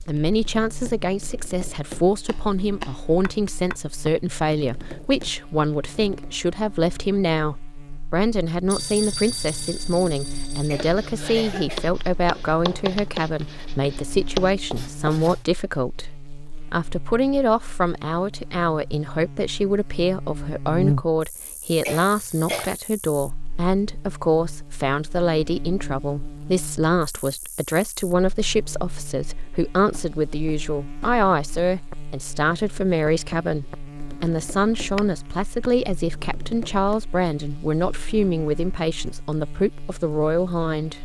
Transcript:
The many chances against success had forced upon him a haunting sense of certain failure, which, one would think, should have left him now. Brandon had not seen the princess since morning, and the delicacy he felt about going to her cabin made the situation somewhat difficult. After putting it off from hour to hour in hope that she would appear of her own accord, he at last knocked at her door, and, of course, found the lady in trouble. This last was addressed to one of the ship's officers, who answered with the usual, "Aye, aye, sir," and started for Mary's cabin. And the sun shone as placidly as if Captain Charles Brandon were not fuming with impatience on the poop of the Royal Hind.